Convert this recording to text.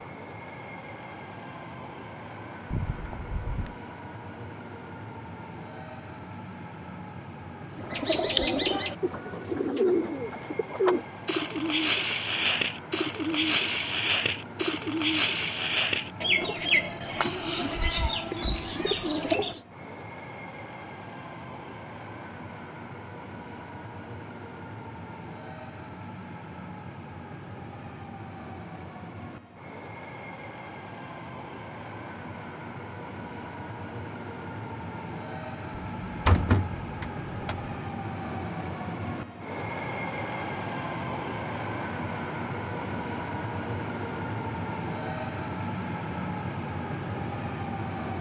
(no speech)